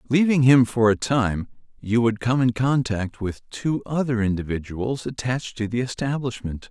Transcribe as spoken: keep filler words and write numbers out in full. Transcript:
Leaving him for a time, you would come in contact with two other individuals attached to the establishment.